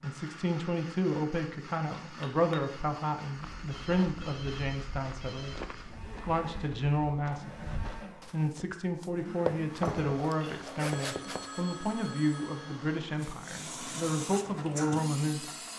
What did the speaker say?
In 1622, Ope-Kakanna, a brother of Powhatan, the friend of the Jamestown settlers, launched a general massacre. In 1644, he attempted a war of extermination. From the point of view of the British Empire, the results of the war were momentous.